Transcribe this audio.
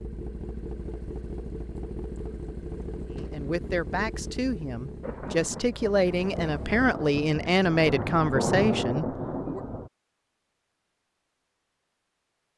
And with their backs to him, gesticulating and apparently in animated conversation,